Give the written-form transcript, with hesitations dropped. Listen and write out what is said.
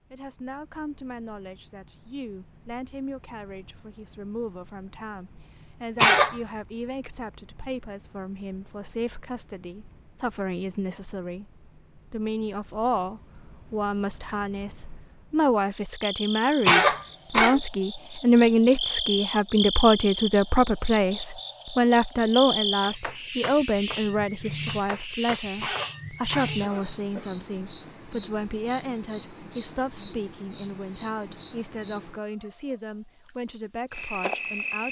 It has now come to my knowledge that you lent him your carriage for his removal from town, and that you have even accepted papers from him for safe custody. Suffering is necessary. The meaning of all one must harness. My wife is getting married. Polonsky and Magnitsky have been deported to their proper place. When left alone at last, he opened and read his wife's letter. A shopman was saying something, but when Pierre entered, he stopped speaking and went out. Instead of going to see them, went to the back porch and out